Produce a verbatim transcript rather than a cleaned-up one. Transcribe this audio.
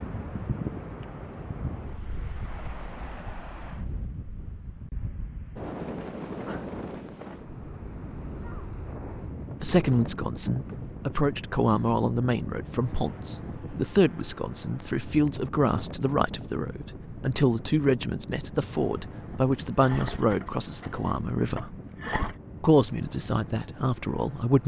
A second Wisconsin approached Coamo along the main road from Ponce, the third Wisconsin through fields of grass to the right of the road, until the two regiments met at the ford by which the Banos Road crosses the Coamo River. Caused me to decide that, after all, I would